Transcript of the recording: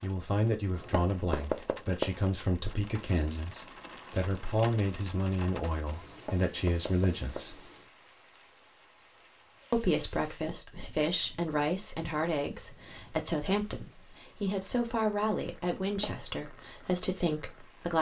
You will find that you have drawn a blank, that she comes from Topeka, Kansas, that her pa made his money in oil, and that she is religious. Copious breakfast with fish and rice and hard eggs at Southampton. He had so far rallied at Winchester as to think